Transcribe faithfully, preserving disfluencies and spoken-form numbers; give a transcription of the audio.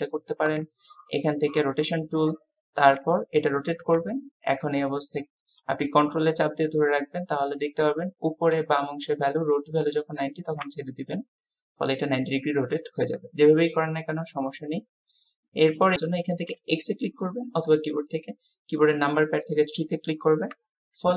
একটা করতে পারেন। এখান থেকে রোটেশন টুল, তারপর এটা রোটেট করবেন। এখন এই অবস্থায় আপনি কন্ট্রোলে চাপ দিয়ে ধরে রাখবেন, তাহলে দেখতে পাবেন উপরে বাম অংশে ভ্যালু, রোট ভ্যালু যখন নাইনটি তখন ছেড়ে দিবেন, ফলে এটা নাইনটি ডিগ্রি রোটেট হয়ে যাবে। যেভাবেই করেন না কেন সমস্যা নেই। এরপর এর জন্য এখান থেকে এক্স এ ক্লিক করবেন অথবা কিবোর্ড থেকে কিবোর্ডের নাম্বার প্যাড থেকে থ্রি তে ক্লিক করবেন।